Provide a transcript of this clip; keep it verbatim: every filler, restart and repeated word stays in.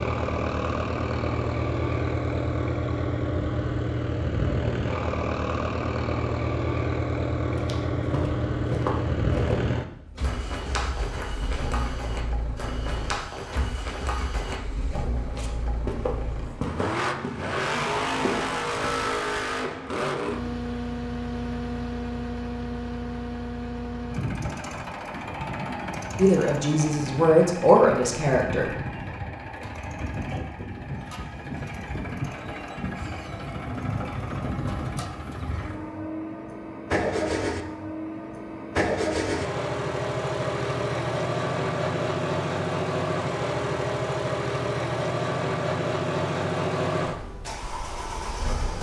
Either of Jesus' words or of his character.